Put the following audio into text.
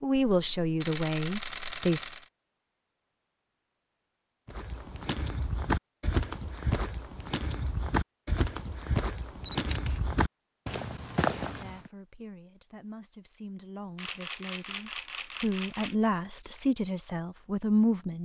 We will show you the way. There for a period that must have seemed long to this lady, who at last seated herself with a movement